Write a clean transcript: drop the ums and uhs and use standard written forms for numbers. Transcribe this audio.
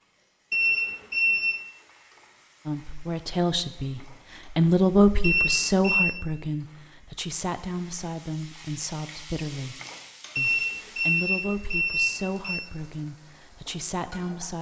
Where a tail should be, and Little Bo Peep was so heartbroken that she sat down beside them and sobbed bitterly. And Little Bo Peep was so heartbroken that she sat down beside